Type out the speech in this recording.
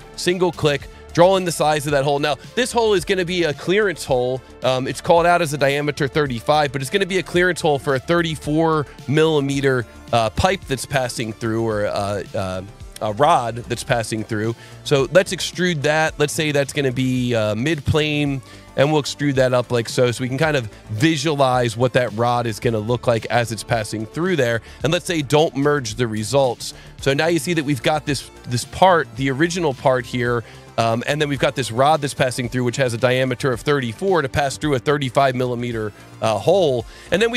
single click, draw in the size of that hole. Now, this hole is going to be a clearance hole. It's called out as a diameter 35, but it's going to be a clearance hole for a 34 millimeter pipe that's passing through, or a rod that's passing through. So let's extrude that. Let's say that's going to be mid-plane, and we'll extrude that up like so we can kind of visualize what that rod is going to look like as it's passing through there. And let's say don't merge the results. So now you see that we've got this part, the original part here, and then we've got this rod that's passing through, which has a diameter of 34 to pass through a 35 millimeter hole. And then